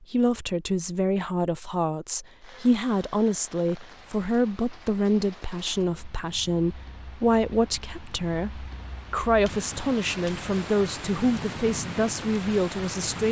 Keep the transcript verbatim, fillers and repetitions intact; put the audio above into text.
He loved her to his very heart of hearts. He had, honestly, for her but the rendered passion of passion. Why, what kept her? Cry of astonishment from those to whom the face thus revealed was a strange